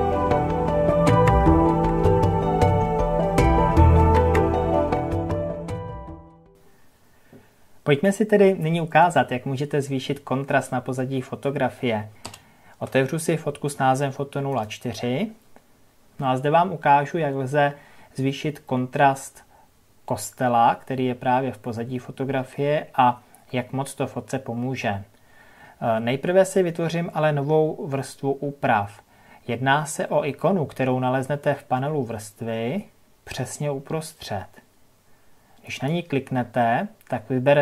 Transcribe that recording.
Pojďme si tedy nyní ukázat, jak můžete zvýšit kontrast na pozadí fotografie. Otevřu si fotku s názvem Foto 04. No a zde vám ukážu, jak lze zvýšit kontrast kostela, který je právě v pozadí fotografie a jak moc to fotce pomůže. Nejprve si vytvořím ale novou vrstvu úprav. Jedná se o ikonu, kterou naleznete v panelu vrstvy přesně uprostřed. Když na ní kliknete, tak vyberete